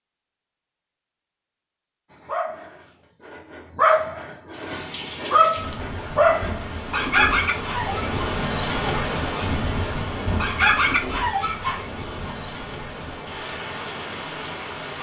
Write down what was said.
(no speech)